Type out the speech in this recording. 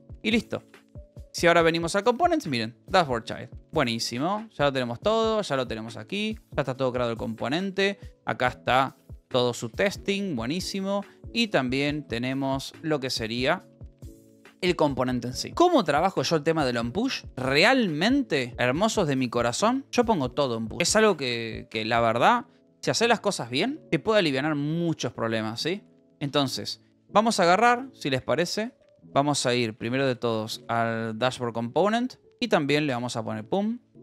Y listo. Si ahora venimos a Components, miren, Dashboard Child. Buenísimo. Ya lo tenemos todo, ya lo tenemos aquí. Ya está todo creado el componente. Acá está todo su testing, buenísimo. Y también tenemos lo que sería el componente en sí. ¿Cómo trabajo yo el tema del on-push? Realmente, hermosos de mi corazón, yo pongo todo en push. Es algo que la verdad, si haces las cosas bien, te puede aliviar muchos problemas, ¿sí? Entonces, vamos a agarrar, si les parece, vamos a ir primero de todos al Dashboard Component y también le vamos a poner pum.